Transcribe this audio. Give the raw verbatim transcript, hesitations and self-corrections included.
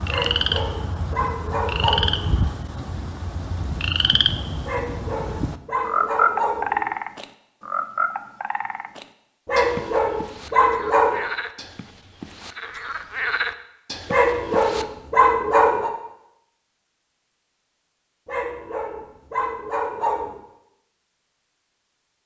(no speech)